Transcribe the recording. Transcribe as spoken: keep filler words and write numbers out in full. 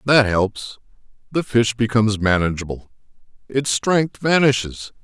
That helps. The fish becomes manageable. Its strength vanishes.